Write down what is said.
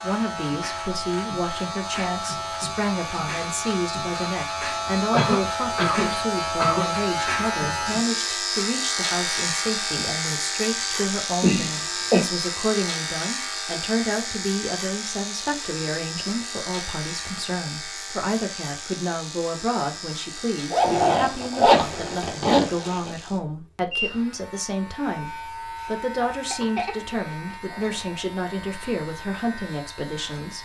One of these, Pussy, watching her chance, sprang upon and seized by the neck, and although hotly pursued by the enraged mother, managed to reach the house in safety and went straight to her own bed. This was accordingly done, and turned out to be a very satisfactory arrangement for all parties concerned, for either cat could now go abroad when she pleased, happy in the thought that nothing could go wrong at home. Had kittens at the same time, but the daughter seemed determined that nursing should not interfere with her hunting expeditions.